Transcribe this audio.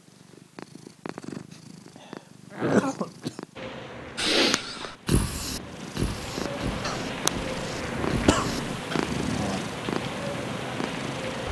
(no speech)